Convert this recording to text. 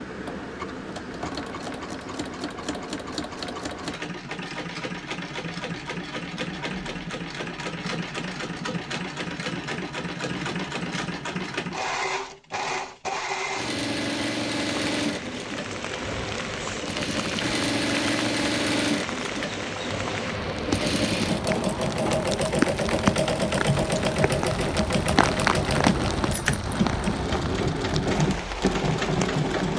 (no speech)